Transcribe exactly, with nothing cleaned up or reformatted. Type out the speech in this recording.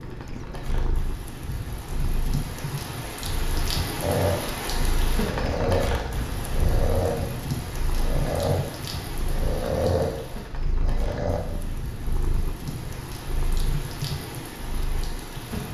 (no speech)